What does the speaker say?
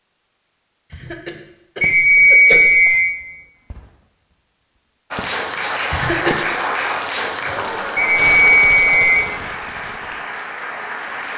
(no speech)